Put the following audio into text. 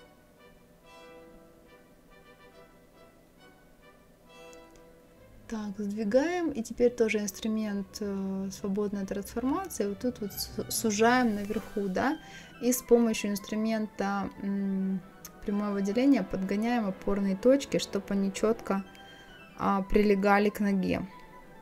Так, сдвигаем, и теперь тоже инструмент свободной трансформации. Вот тут вот сужаем наверху, да, и с помощью инструмента прямое выделение подгоняем опорные точки, чтобы они четко прилегали к ноге.